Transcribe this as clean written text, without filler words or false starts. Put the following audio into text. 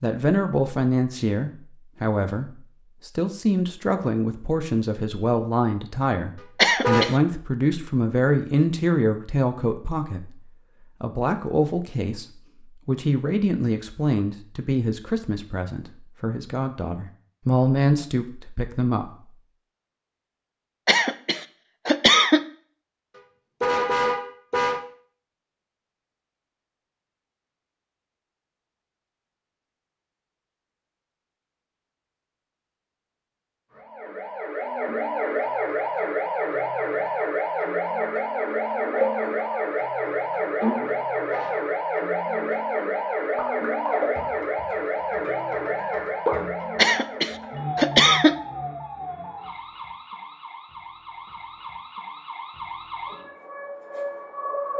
That venerable financier, however, still seemed struggling with portions of his well-lined attire, and at length produced from a very interior tail-coat pocket a black oval case, which he radiantly explained to be his Christmas present for his goddaughter. The small man stooped to pick them up.